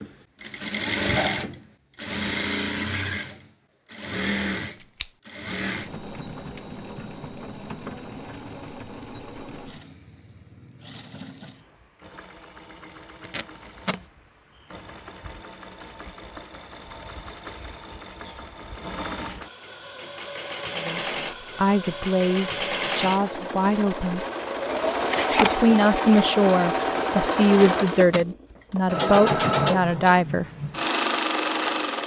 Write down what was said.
Eyes ablaze, jaws wide open. Between us and the shore, the sea was deserted. Not a boat, not a diver.